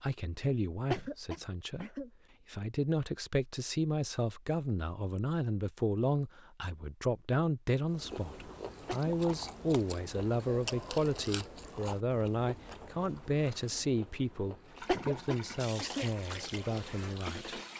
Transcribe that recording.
"I can tell you why," said Sancho. "If I did not expect to see myself governor of an island before long, I would drop down dead on the spot. I was always a lover of equality, brother, and I can't bear to see people give themselves airs without any right.